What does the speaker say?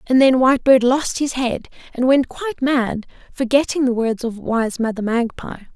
And then Whitebird lost his head and went quite mad, forgetting the words of wise Mother Magpie.